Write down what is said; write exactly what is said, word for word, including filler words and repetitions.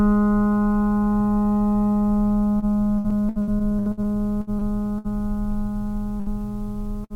(no speech)